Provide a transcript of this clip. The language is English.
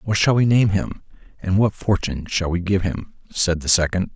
"What shall we name him, and what fortune shall we give him?" said the second.